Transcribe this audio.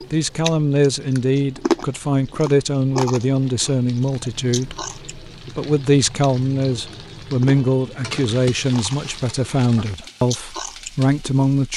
These calumnies indeed could find credit only with the undiscerning multitude, but with these calumnies were mingled accusations much better founded. Ranked among the